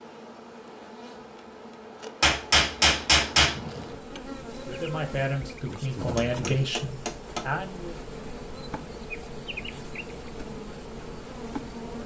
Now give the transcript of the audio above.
My parents took me for my engagement. And